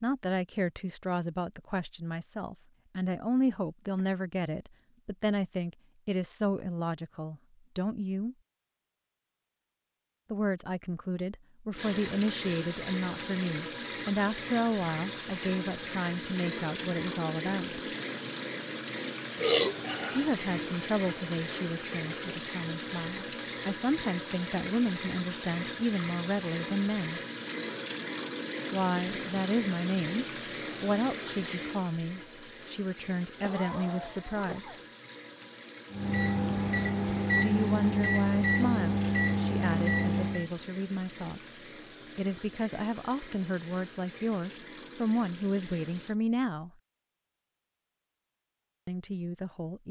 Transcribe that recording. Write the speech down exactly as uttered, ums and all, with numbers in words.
Not that I care two straws about the question myself, and I only hope they'll never get it, but then I think it is so illogical. Don't you? The words, I concluded, were for the initiated and not for me, and after a while I gave up trying to make out what it was all about. You have had some trouble today, she returned with a common smile. I sometimes think that women can understand even more readily than men. Why, that is my name. What else should you call me? She returned, evidently with surprise. Do you wonder why I smile? She added, as if able to read my thoughts. It is because I have often heard words like yours from one who is waiting for me now. To you the whole